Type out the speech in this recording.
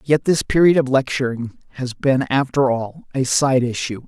Yet this period of lecturing has been, after all, a side issue